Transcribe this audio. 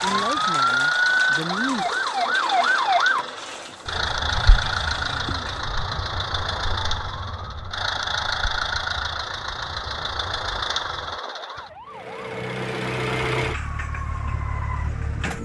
In like manner, the meat